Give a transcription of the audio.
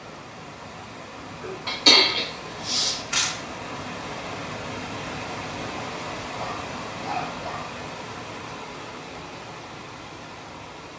(no speech)